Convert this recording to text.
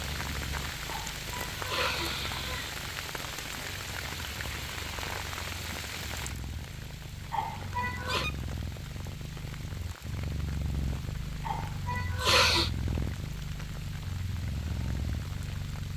(no speech)